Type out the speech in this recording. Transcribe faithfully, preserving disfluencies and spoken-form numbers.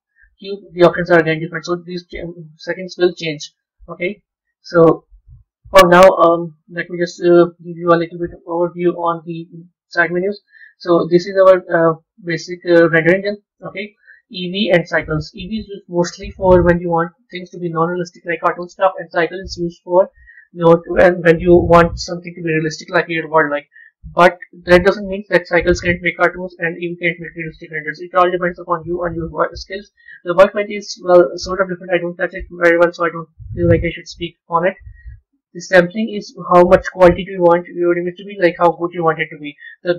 the occurrence are again different, so these settings will change. Okay, so for now, um, let me just uh, give you a little bit of overview on the side menus. So this is our uh, basic uh, render engine. Okay, E V and cycles. E V is used mostly for when you want things to be non-realistic like cartoon stuff, and cycle is used for, you know, when, when you want something to be realistic like your world like. But that doesn't mean that cycles can't make cartoons and E V can't make realistic renders. It all depends upon you and your work skills. The workbench is, well, sort of different. I don't touch it very well, so I don't feel like I should speak on it. The sampling is how much quality do you want your image to be, like how good you want it to be. The